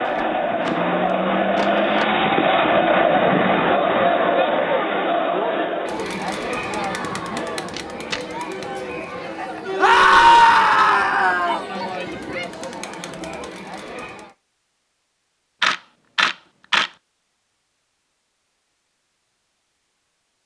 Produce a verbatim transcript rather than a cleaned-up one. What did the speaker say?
(no speech)